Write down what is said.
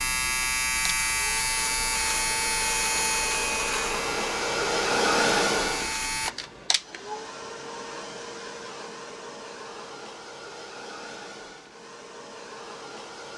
(no speech)